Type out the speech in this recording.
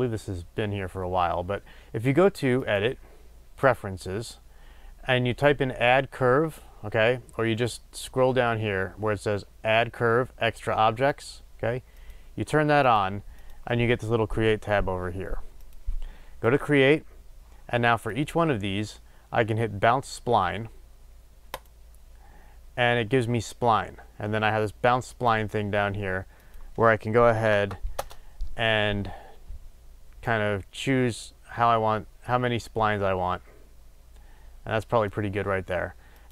I believe this has been here for a while, but if you go to Edit, Preferences, and you type in Add Curve, okay, or you just scroll down here where it says Add Curve, Extra Objects, okay, you turn that on and you get this little Create tab over here. Go to Create, and now for each one of these I can hit Bounce Spline, and it gives me spline, and then I have this bounce spline thing down here where I can go ahead and kind of choose how many splines I want, and that's probably pretty good right there.